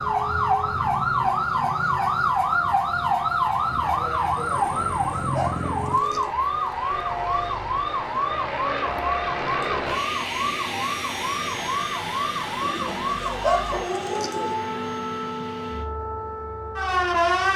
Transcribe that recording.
(no speech)